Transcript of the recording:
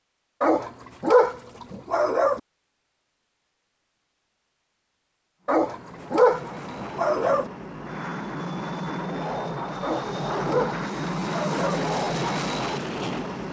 (no speech)